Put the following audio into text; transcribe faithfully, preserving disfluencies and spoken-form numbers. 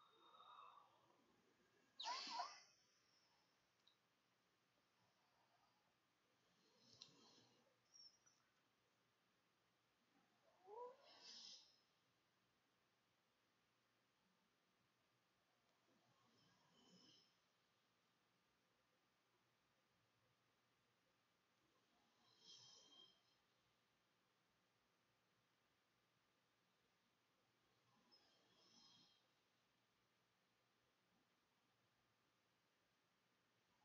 (no speech)